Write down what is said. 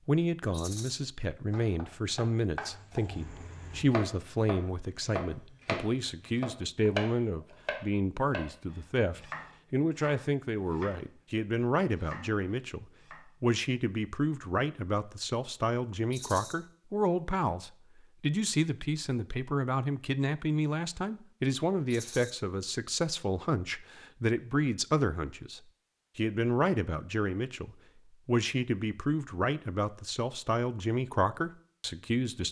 When he had gone, Mrs. Pett remained for some minutes, thinking. She was aflame with excitement. The police accused the stablemen of being parties to the theft, in which I think they were right. He had been right about Jerry Mitchell. Was she to be proved right about the self-styled Jimmy Crocker? We're old pals. Did you see the piece in the paper about him kidnapping me last time? It is one of the effects of a successful hunch that it breeds other hunches. He had been right about Jerry Mitchell. Was she to be proved right about the self-styled Jimmy Crocker? Accused